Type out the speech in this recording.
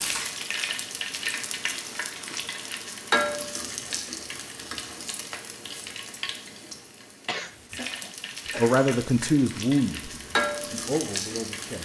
Or rather the contused wound, an oval below the skin.